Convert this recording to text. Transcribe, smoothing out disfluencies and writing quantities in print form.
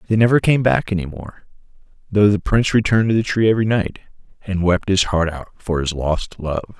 They never came back anymore, though the prince returned to the tree every night and wept his heart out for his lost love.